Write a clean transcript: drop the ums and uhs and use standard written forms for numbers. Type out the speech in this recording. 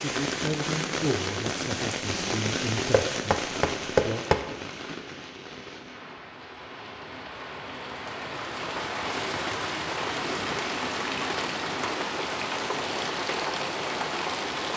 It is evident to all that such as this seems impossible. Yet